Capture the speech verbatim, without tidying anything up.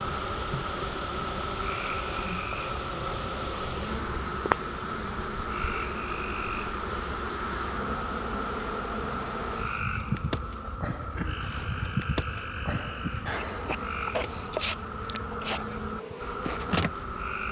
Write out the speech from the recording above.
(no speech)